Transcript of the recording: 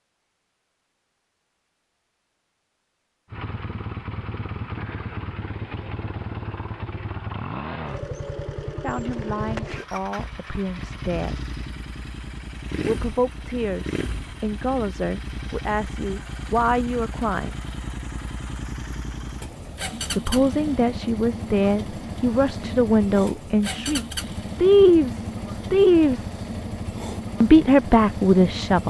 Found him lying to all appearance dead. Will provoke tears. In Gulliver would ask you why you are crying. Supposing that she was dead, he rushed to the window and shrieked, "Thieves! Thieves!" and beat her back with a shovel.